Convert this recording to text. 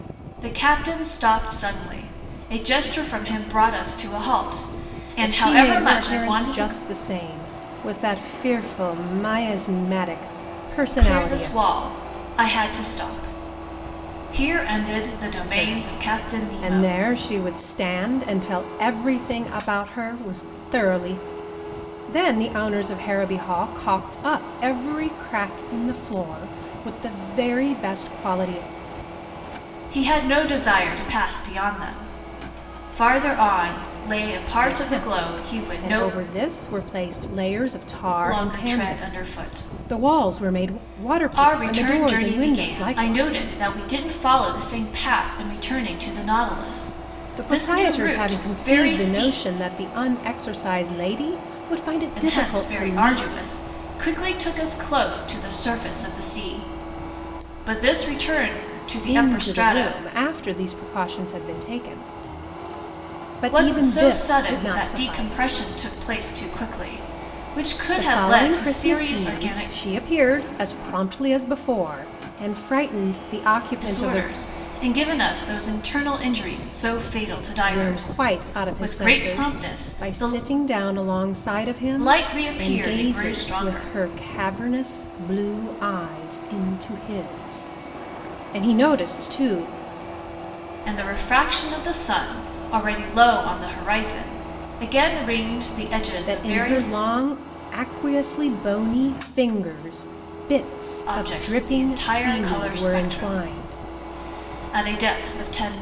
The captain stopped suddenly. A gesture from him brought us to a halt, and however much I wanted just the same, with that fearful, miasmatic personality. Clear this wall. I had to stop. Here ended the domains of Captain Nemo. And there she would stand until everything about her was thoroughly. Then the owners of Harrowby Hall caulked up every crack in the floor with the very best quality. He had no desire to pass beyond them. Farther on lay a part of the globe he would know. Over this were placed layers of tar and canvas. Tread underfoot. The walls were made waterproof. Our return journey began. I noted that we didn't follow the same path in returning to the Nautilus. The proprietors having conceived the notion that the unexercised lady would find it difficult to very arduous, quickly took us close to the surface of the sea. But this return to the upper strata after these precautions had been taken. But wasn't so sudden that decompression took place too quickly, which could have led to serious organic. She appeared as promptly as before and frightened the occupants disorders, and given us those internal injuries so fatal to divers. Quite out of his senses, with great promptness, by sitting down alongside of him, light reappeared and grew stronger. With her cavernous blue eyes into his. And he noticed too. And the refraction of the sun, already low on the horizon, again ringed the edges of various long, aqueously bony fingers, bits of dripping seaweed were entwined. At a depth of 10